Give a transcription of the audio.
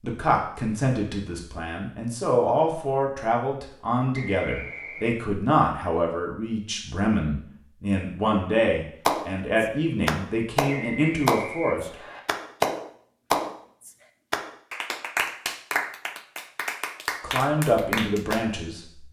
The cock consented to this plan, and so all four traveled on together. They could not, however, reach Bremen in one day, and at evening they came into a forest. Climbed up into the branches